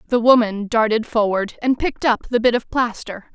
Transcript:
The woman darted forward and picked up the bit of plaster.